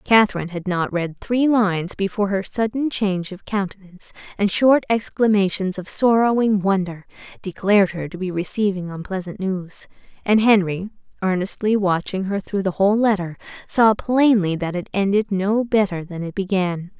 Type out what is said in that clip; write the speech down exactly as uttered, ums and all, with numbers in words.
Catherine had not read three lines before her sudden change of countenance and short exclamations of sorrowing wonder declared her to be receiving unpleasant news, and Henry, earnestly watching her through the whole letter, saw plainly that it ended no better than it began.